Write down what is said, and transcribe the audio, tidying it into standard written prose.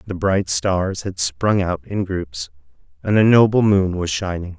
The bright stars had sprung out in groups, and a noble moon was shining.